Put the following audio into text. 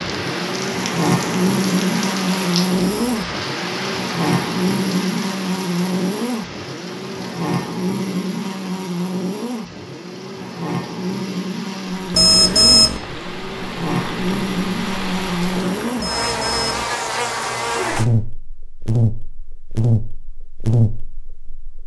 (no speech)